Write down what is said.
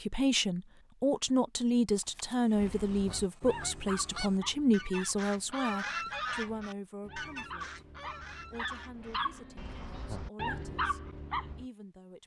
occupation ought not to lead us to turn over the leaves of books placed upon the chimney-piece or elsewhere, to run over a pamphlet, or to handle visiting cards or letters, even though it